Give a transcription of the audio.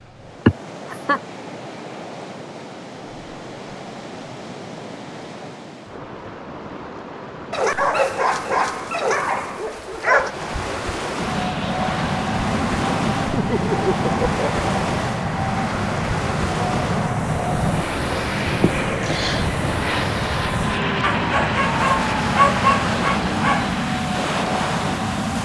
(no speech)